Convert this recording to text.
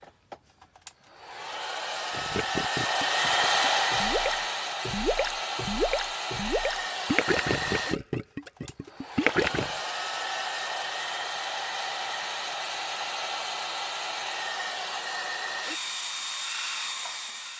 (no speech)